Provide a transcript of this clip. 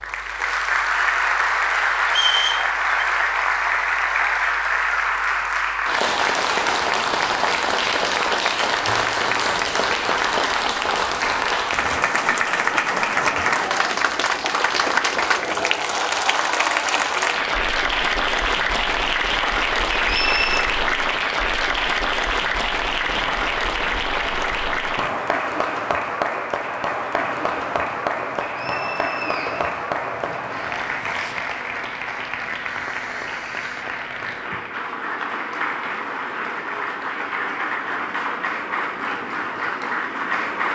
(no speech)